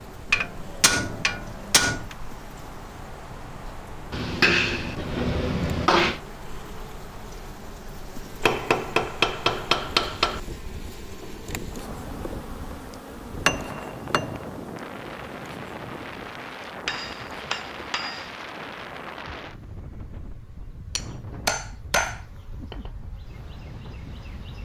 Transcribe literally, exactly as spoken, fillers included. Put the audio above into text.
(no speech)